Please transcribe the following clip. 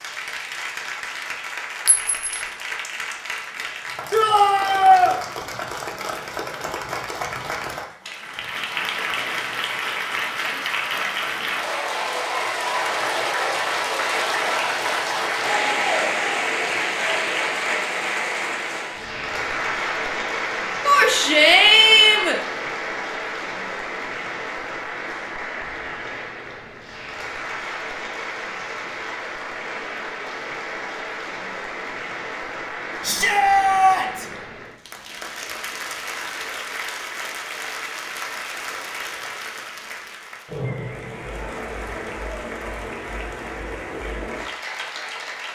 Shame! Shit!